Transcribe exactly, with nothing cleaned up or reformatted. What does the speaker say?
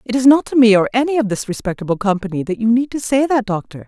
It is not to me or any of this respectable company that you need to say that, Doctor.